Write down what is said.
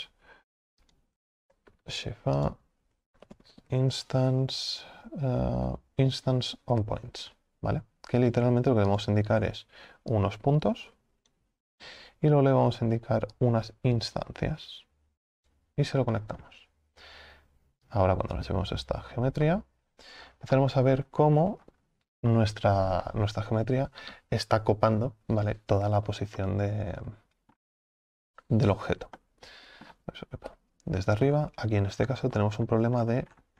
Shifa instance on points, ¿vale? Que literalmente lo que le vamos a indicar es unos puntos y luego le vamos a indicar unas instancias y se lo conectamos. Ahora cuando nos llevemos esta geometría, empezaremos a ver cómo nuestra geometría está copando, ¿vale?, toda la posición del objeto. Desde arriba, aquí en este caso tenemos un problema de